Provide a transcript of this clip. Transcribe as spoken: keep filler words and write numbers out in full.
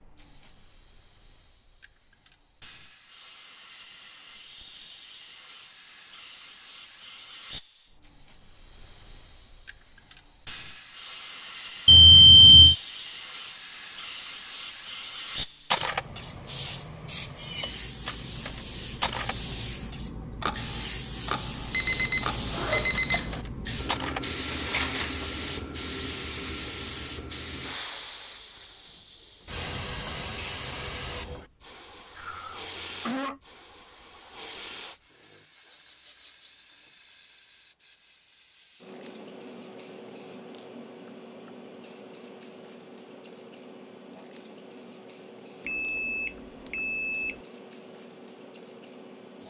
(no speech)